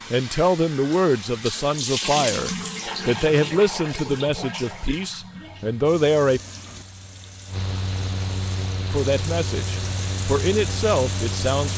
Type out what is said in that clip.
and tell them the words of the sons of fire, that they have listened to the message of peace, and though they are for that message, for in itself it sounds